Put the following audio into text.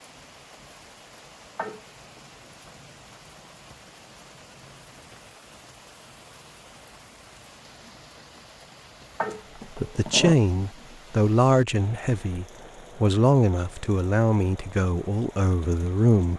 But the chain, though large and heavy, was long enough to allow me to go all over the room.